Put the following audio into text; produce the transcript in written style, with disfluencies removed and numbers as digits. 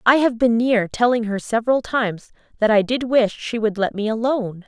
I have been near telling her several times that I did wish she would let me alone.